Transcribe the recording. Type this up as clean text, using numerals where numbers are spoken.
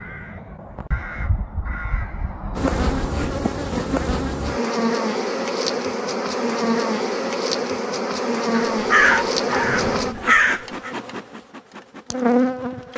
(no speech)